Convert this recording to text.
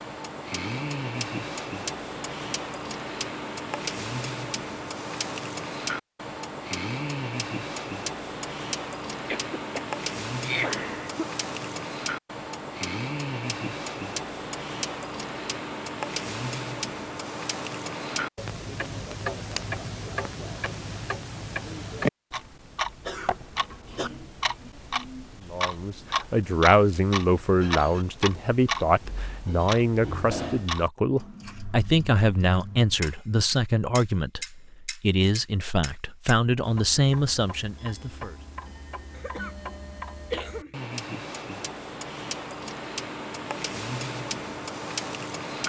A drowsing loafer lounged in heavy thought, gnawing a crusted knuckle. I think I have now answered the second argument. It is, in fact, founded on the same assumption as the first.